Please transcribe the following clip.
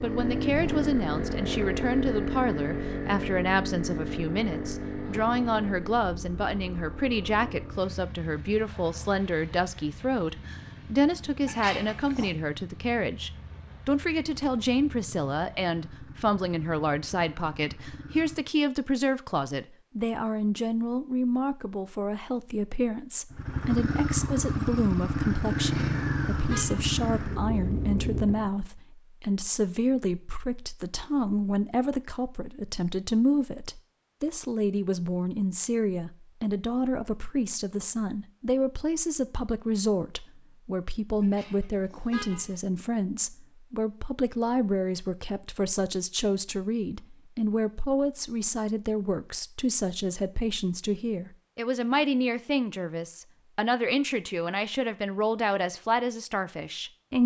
But when the carriage was announced and she returned to the parlor, after an absence of a few minutes, drawing on her gloves and buttoning her pretty jacket close up to her beautiful, slender, dusky throat, Dennis took his hat and accompanied her to the carriage. "Don't forget to tell Jane, Priscilla, and," fumbling in her large side pocket, "here's the key of the preserve closet. They are in general remarkable for a healthy appearance and an exquisite bloom of complexion." A piece of sharp iron entered the mouth and severely pricked the tongue whenever the culprit attempted to move it. This lady was born in Syria, and a daughter of a priest of the sun. They were places of public resort, where people met with their acquaintances and friends, where public libraries were kept for such as chose to read, and where poets recited their works to such as had patience to hear. It was a mighty near thing, Jervis. Another inch or two, and I should have been rolled out as flat as a starfish.